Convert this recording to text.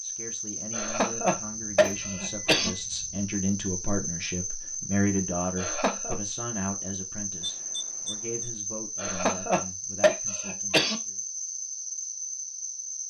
Scarcely any member of the congregation of separatists entered into a partnership, married a daughter, put a son out as apprentice, or gave his vote at an election without consulting the spirit.